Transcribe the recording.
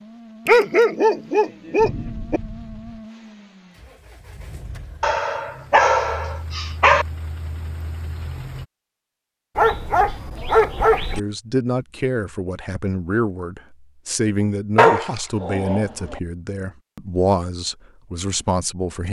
Did not care for what happened rearward, saving that no hostile bayonets appeared there. Was responsible for him.